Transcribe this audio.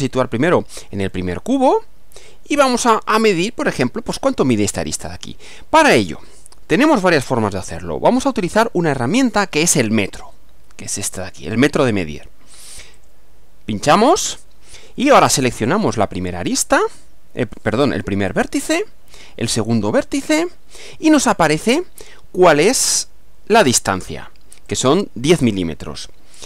situar primero en el primer cubo y vamos a medir, por ejemplo, pues cuánto mide esta arista de aquí. Para ello, tenemos varias formas de hacerlo. Vamos a utilizar una herramienta que es el metro, que es esta de aquí, el metro de medir. Pinchamos y ahora seleccionamos la primera arista, el primer vértice, el segundo vértice, y nos aparece cuál es la distancia, que son 10 milímetros.